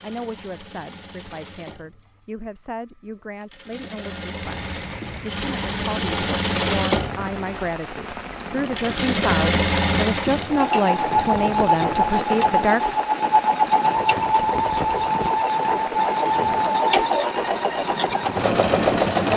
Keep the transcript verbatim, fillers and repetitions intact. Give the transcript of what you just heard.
I know what you have said, replied Sandford. You have said you grant Lady Elmwood's request. You cannot recall these words, nor I my gratitude. Through the drifting clouds there was just enough light to enable them to perceive the dark